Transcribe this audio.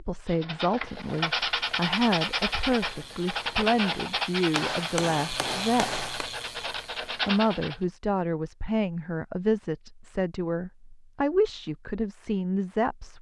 people say exultantly, ahead a perfectly splendid view of the last vet. A mother whose daughter was paying her a visit said to her, "I wish you could have seen the Zepps